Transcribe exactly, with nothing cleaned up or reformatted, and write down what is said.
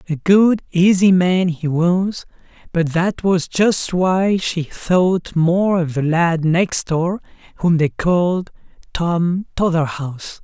A good, easy man he was, but that was just why she thought more of the lad next door, whom they called Tom Totherhouse.